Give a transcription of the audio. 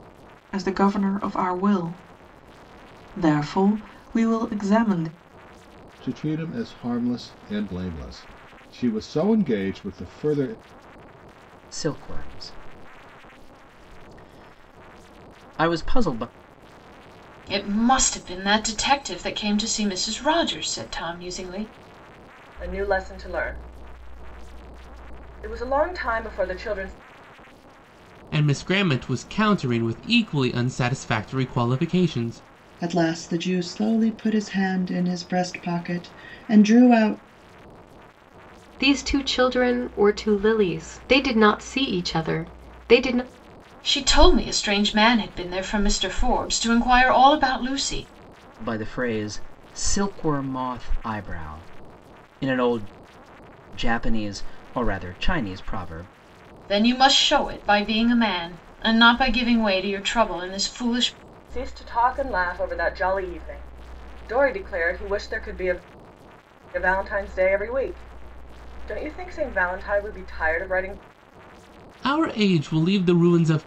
as the governor of our will. Therefore, we will examine to treat him as harmless and blameless. She was so engaged with the further silkworms. I was puzzled by It must have been that detective that came to see Mrs. Rogers, said Tom musingly. A new lesson to learn. It was a long time before the children... And Miss Grammont was countering with equally unsatisfactory qualifications. At last the Jew slowly put his hand in his breast pocket and drew out... These two children were two lilies. They did not see each other. They did not... She told me a strange man had been there from Mr. Forbes to inquire all about Lucy. By the phrase, silkworm moth eyebrow, in an old Japanese, or rather Chinese proverb. Then you must show it by being a man, and not by giving way to your trouble in this foolish... Ceased to talk and laugh over that jolly evening. Dorry declared he wished there could be a Valentine's Day every week. Don't you think St. Valentine would be tired of writing... Our age will leave the ruins of